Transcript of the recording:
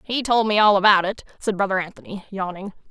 "He told me all about it," said Brother Anthony, yawning.